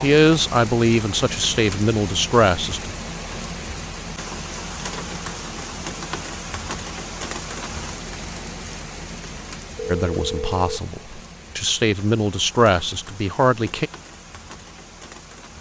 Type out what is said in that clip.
He is, I believe, in such a state of mental distress as to... that it was impossible. Such a state of mental distress as to be hardly capable